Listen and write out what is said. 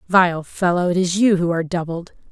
Vile fellow, it is you who are doubled.